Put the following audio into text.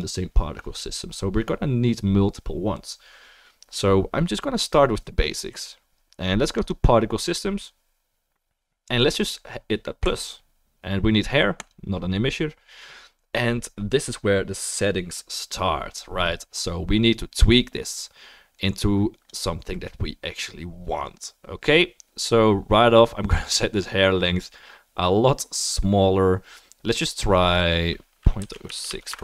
the same particle system. So we're going to need multiple ones. So I'm just going to start with the basics. And let's go to particle systems. And let's just hit that plus. And we need hair, not an emission. And this is where the settings start, right? So we need to tweak this into something that we actually want. Okay, so right off, I'm going to set this hair length a lot smaller. Let's just try 0.06.